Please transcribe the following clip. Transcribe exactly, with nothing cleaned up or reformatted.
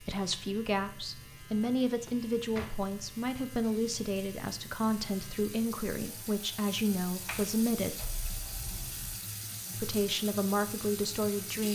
It has few gaps, and many of its individual points might have been elucidated as to content through inquiry, which, as you know, was omitted. Interpretation of a markedly distorted dream